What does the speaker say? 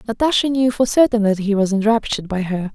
Natasha knew for certain that he was enraptured by her,